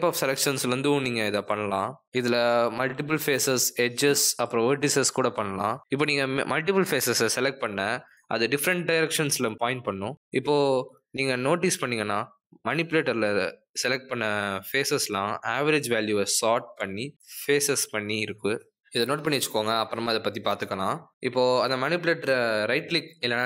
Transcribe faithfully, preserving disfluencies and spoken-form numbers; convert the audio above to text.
Of செலெக்ஷன்ஸ்லேருந்தும் நீங்கள் இதை பண்ணலாம். இதில் மல்டிபிள் ஃபேஸஸ், எட்ஜஸ், அப்புறம் வெர்டிசஸ் கூட பண்ணலாம். இப்போ நீங்கள் மல்டிபிள் ஃபேஸஸை செலக்ட் பண்ண அது டிஃப்ரெண்ட் டைரக்ஷன்ஸில் பாயிண்ட் பண்ணும். இப்போது நீங்கள் நோட்டீஸ் பண்ணிங்கன்னா மணிப்புலேட்டரில் செலக்ட் பண்ண ஃபேஸஸ்லாம் ஆவரேஜ் வேல்யூவை சார்ட் பண்ணி ஃபேஸஸ் பண்ணி இருக்குது. இதை நோட் பண்ணி வச்சுக்கோங்க, அப்புறமா அதை பற்றி பார்த்துக்கலாம். இப்போது அந்த மணிப்புலேட்டரை ரைட் கிளிக் இல்லைனா